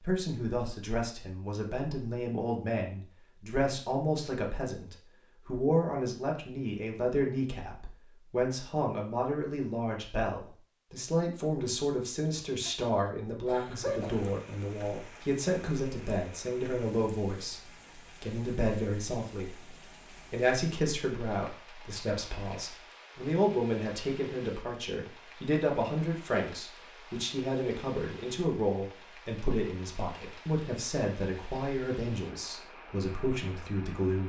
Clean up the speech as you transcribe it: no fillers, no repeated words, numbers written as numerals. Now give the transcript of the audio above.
The person who thus addressed him was a bent and lame old man, dressed almost like a peasant, who wore on his left knee a leather knee cap, whence hung a moderately large bell. This light formed a sort of sinister star in the blackness of the door and the wall. He had sent Cosette to bed, saying to her in a low voice, "Get into bed very softly." And as he kissed her brow, the steps paused. When the old woman had taken her departure, he did up 100 francs, which he had in a cupboard, into a roll, and put it in his pocket. One would have said that a choir of angels was approaching through the gloom.